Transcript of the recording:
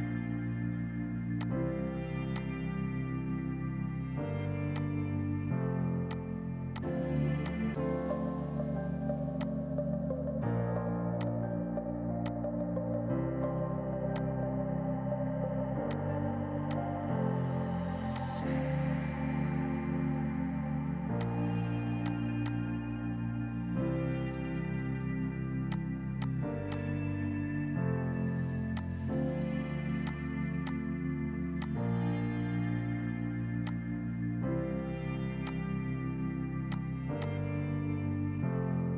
(no speech)